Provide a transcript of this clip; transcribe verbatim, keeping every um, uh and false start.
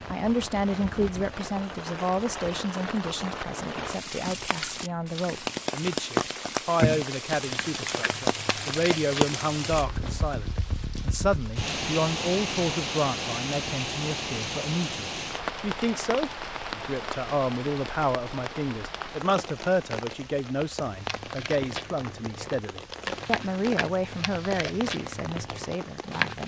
I understand it includes representatives of all the stations and conditions present, except the outcasts beyond the rope. Amidships, high over the cabin superstructure, the radio room hung dark and silent, and suddenly, beyond all thought of Grantline, there came to me a fear for Anita. You think so? I gripped her arm with all the power of my fingers. It must have hurt her, but she gave no sign. Her gaze clung to me steadily. Get Maria away from her very easy, said Mister Saber, laughing.